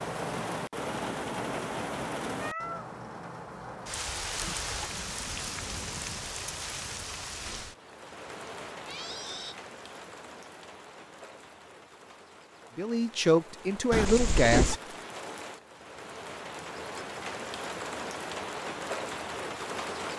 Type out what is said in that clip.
Billy choked into a little gasp.